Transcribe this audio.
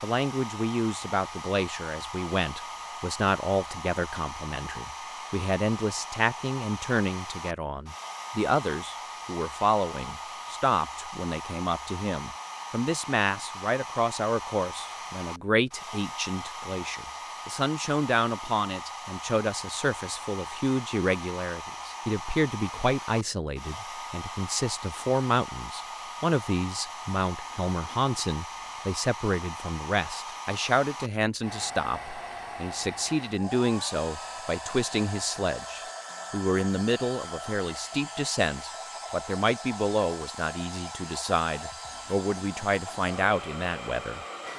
The language we used about the glacier as we went was not altogether complimentary. We had endless tacking and turning to get on. The others, who were following, stopped when they came up to him. From this mass, right across our course, ran a great ancient glacier. The sun shone down upon it and showed us a surface full of huge irregularities. It appeared to be quite isolated and to consist of 4 mountains. One of these, Mount Helmer Hansen, lay separated from the rest. I shouted to Hansen to stop, and he succeeded in doing so by twisting his sledge. We were in the middle of a fairly steep descent. What there might be below was not easy to decide, or would we try to find out in that weather.